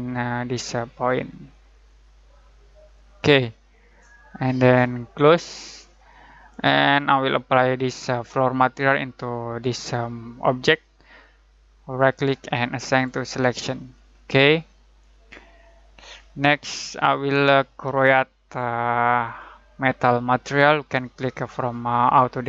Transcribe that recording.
disappoint. Okay, and then close, and I will apply this floor material into this object. Right click and assign to selection. Okay, next I will create metal material. You can click from auto